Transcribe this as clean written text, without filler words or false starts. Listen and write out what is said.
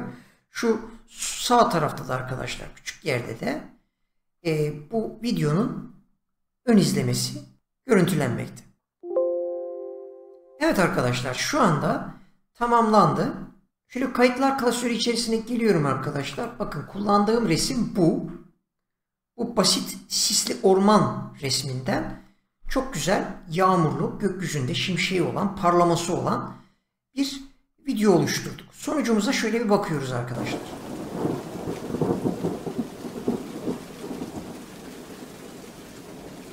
Şu sağ tarafta da arkadaşlar küçük yerde de bu videonun ön izlemesi görüntülenmekte. Evet arkadaşlar, şu anda tamamlandı. Şöyle kayıtlar klasörü içerisine geliyorum arkadaşlar. Bakın kullandığım resim bu. Bu basit sisli orman resminden çok güzel yağmurlu, gökyüzünde şimşeği olan, parlaması olan bir video oluşturduk. Sonucumuza şöyle bir bakıyoruz arkadaşlar.